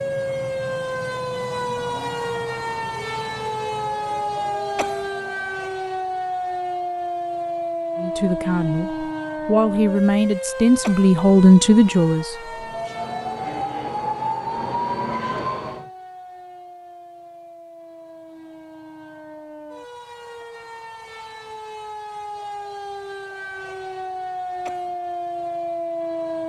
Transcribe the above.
To the Cardinal, while he remained ostensibly holden to the jewellers.